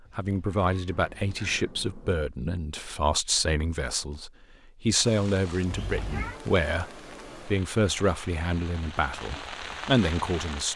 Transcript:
Having provided about 80 ships of burden and fast-sailing vessels, he sailed over into Britain, where, being first roughly handled in a battle, and then caught in the